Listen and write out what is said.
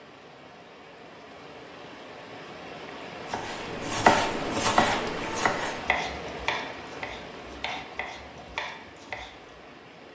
(no speech)